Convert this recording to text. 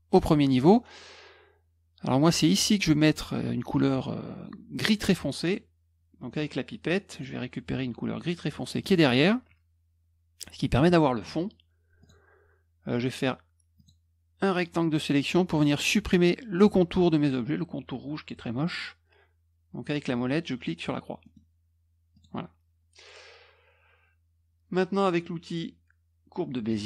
au premier niveau. Alors moi c'est ici que je vais mettre une couleur gris très foncé, donc avec la pipette, je vais récupérer une couleur gris très foncé qui est derrière, ce qui permet d'avoir le fond. Je vais faire un rectangle de sélection pour venir supprimer le contour de mes objets, le contour rouge qui est très moche. Donc avec la molette, je clique sur la croix. Voilà. Maintenant avec l'outil courbe de Bézier,